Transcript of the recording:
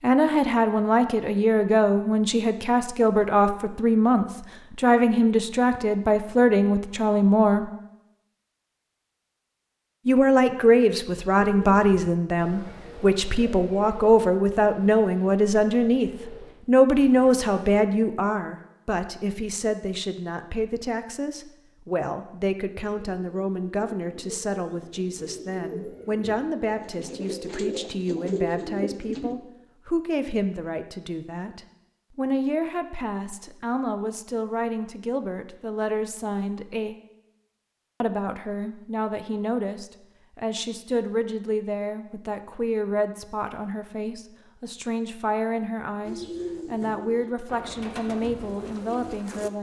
Anna had had one like it a year ago when she had cast Gilbert off for 3 months, driving him distracted by flirting with Charlie Moore. You are like graves with rotting bodies in them, which people walk over without knowing what is underneath. Nobody knows how bad you are, but if he said they should not pay the taxes, well, they could count on the Roman governor to settle with Jesus then. When John the Baptist used to preach to you and baptize people, who gave him the right to do that? When a year had passed, Alma was still writing to Gilbert the letters signed A. About her, now that he noticed, as she stood rigidly there with that queer red spot on her face, a strange fire in her eyes, and that weird reflection from the maple enveloping her like